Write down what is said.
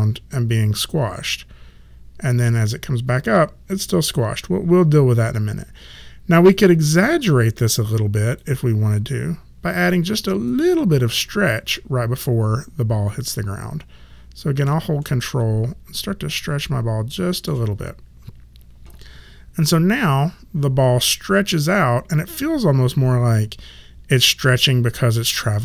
and being squashed. And then as it comes back up, it's still squashed. We'll deal with that in a minute. Now we could exaggerate this a little bit if we wanted to by adding just a little bit of stretch right before the ball hits the ground. So again, I'll hold control and start to stretch my ball just a little bit. And so now the ball stretches out and it feels almost more like it's stretching because it's traveling